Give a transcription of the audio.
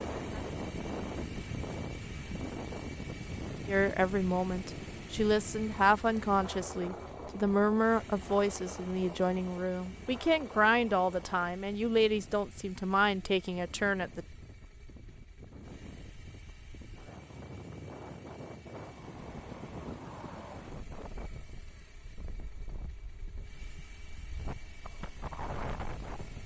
Here, every moment, she listened half unconsciously to the murmur of voices in the adjoining room. "We can't grind all the time, and you ladies don't seem to mind taking a turn at the